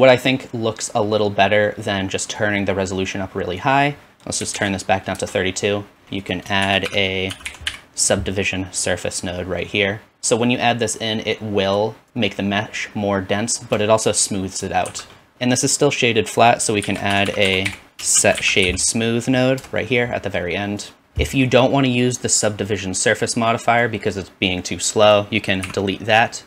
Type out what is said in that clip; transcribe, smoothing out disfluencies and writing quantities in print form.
what I think looks a little better than just turning the resolution up really high. Let's just turn this back down to 32. You can add a subdivision surface node right here. So when you add this in, it will make the mesh more dense, but it also smooths it out. And this is still shaded flat, so we can add a set shade smooth node right here at the very end. If you don't want to use the subdivision surface modifier because it's being too slow, you can delete that